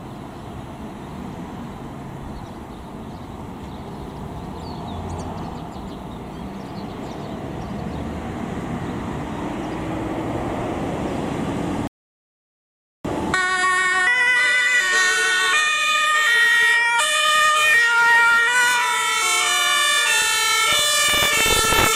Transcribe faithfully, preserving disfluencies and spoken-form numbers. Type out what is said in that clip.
(no speech)